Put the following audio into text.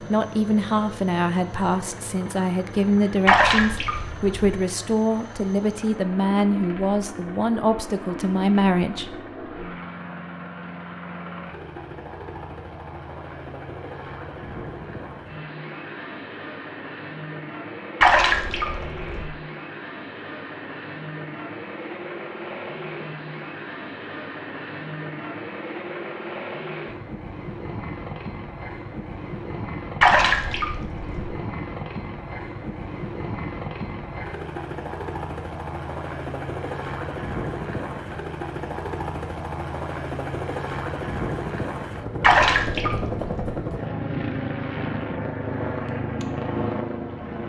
Not even half an hour had passed since I had given the directions which would restore to liberty the man who was the one obstacle to my marriage.